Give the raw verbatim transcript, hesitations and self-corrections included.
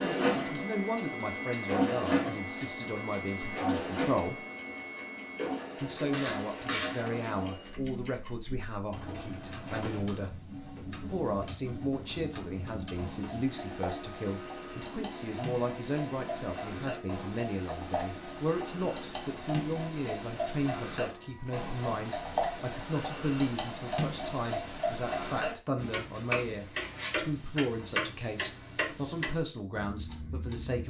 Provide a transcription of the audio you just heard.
It was no wonder that my friend in the army had insisted on my being kept under control. And so now, up to this very hour, all the records we have are complete and in order. Poor Art seemed more cheerful than he has been since Lucy first took ill, and Quincy is more like his own bright self than he has been for many a long day. Were it not that through long years I have trained myself to keep an open mind, I could not have believed until such time as that fact thundered on my ear to implore in such a case, not on personal grounds, but for the sake of